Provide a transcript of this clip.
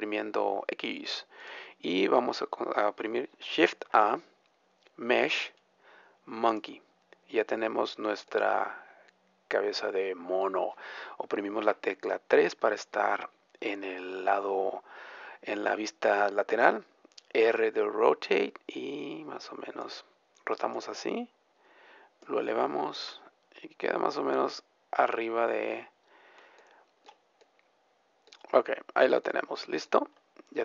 oprimiendo X. Y vamos a oprimir Shift A, Mesh, Monkey. Ya tenemos nuestra cabeza de mono. Oprimimos la tecla 3 para estar en el lado, en la vista lateral. R de Rotate y más o menos rotamos así. Lo elevamos y queda más o menos arriba de... Ok, ahí lo tenemos. Listo. Ya